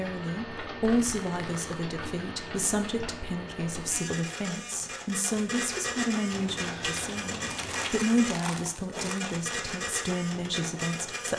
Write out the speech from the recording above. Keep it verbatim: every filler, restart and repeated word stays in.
all survivors of a defeat were subject to penalties of civil offence, and so this was quite an unusual proceeding. But no doubt it was thought dangerous to take stern measures against such